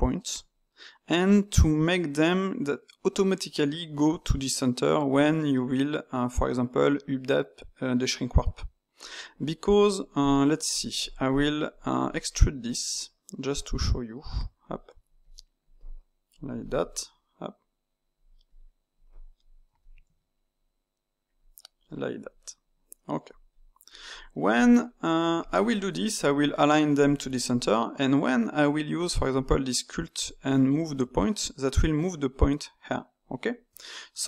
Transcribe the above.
points, and to make them that automatically go to the center when you will, for example, update the shrink warp. Because, let's see, I will extrude this just to show you, up, like that, up, like that, okay. When I will do this, I will align them to the center, and when I will use, for example, this cult and move the points, that will move the point here, okay? So